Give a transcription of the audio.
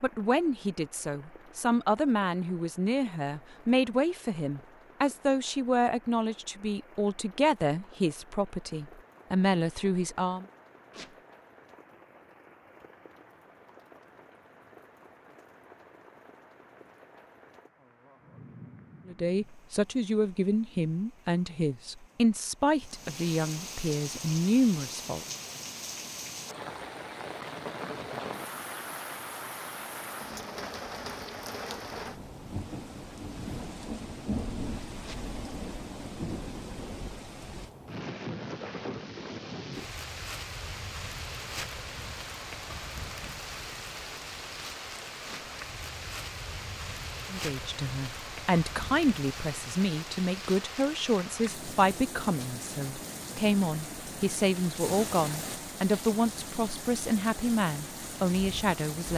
But when he did so, some other man who was near her made way for him, as though she were acknowledged to be altogether his property. Amela threw his arm. Such as you have given him and his, in spite of the young peer's numerous faults. Engaged to her, and kindly presses me to make good her assurances by becoming so. Came on, his savings were all gone, and of the once prosperous and happy man only a shadow was left.